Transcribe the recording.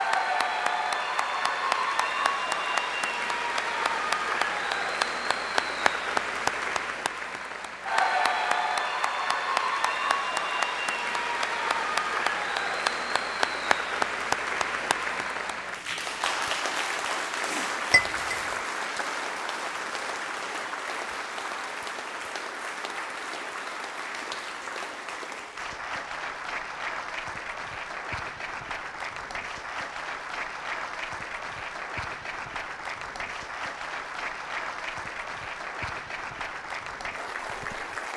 (no speech)